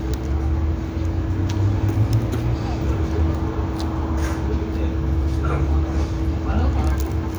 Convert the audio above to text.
(no speech)